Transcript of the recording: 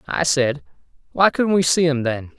I said, "Why couldn't we see him then?"